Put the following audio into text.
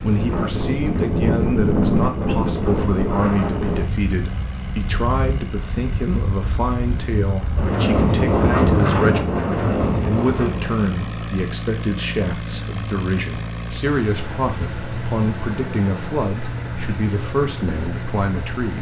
When he perceived again that it was not possible for the army to be defeated, he tried to bethink him of a fine tale which he could take back to his regiment, and with it turn the expected shafts of derision. A serious prophet, upon predicting a flood, should be the first man to climb a tree.